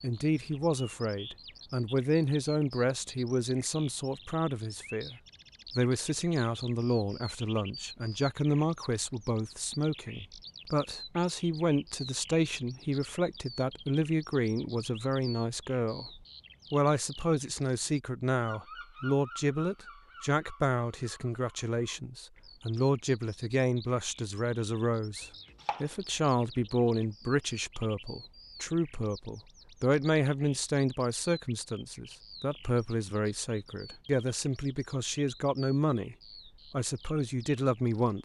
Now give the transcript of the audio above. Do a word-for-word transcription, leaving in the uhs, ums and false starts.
Indeed he was afraid, and within his own breast he was in some sort proud of his fear. They were sitting out on the lawn after lunch, and Jack and the Marquis were both smoking. But as he went to the station he reflected that Olivia Green was a very nice girl. "Well, I suppose it's no secret now, Lord Giblet?" Jack bowed his congratulations, and Lord Giblet again blushed as red as a rose. If a child be born in British purple, true purple, though it may have been stained by circumstances, that purple is very sacred. Together simply because she has got no money. I suppose you did love me once.